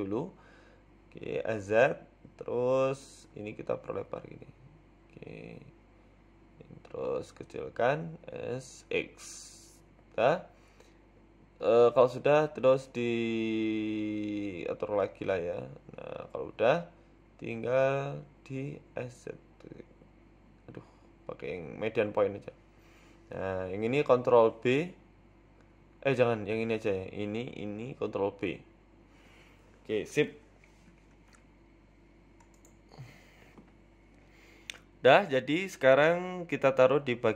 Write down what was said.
dulu. Oke, AZ, terus ini kita perlebar gini. Oke, terus kecilkan SX. Nah, kalau sudah terus diatur lagi lah ya. Nah, kalau udah tinggal di AZ. Aduh, pakai yang median point aja. Nah, yang ini Ctrl B. Jangan, yang ini aja ya. Ini Ctrl B. Oke, sip. Dah, jadi sekarang kita taruh di bagian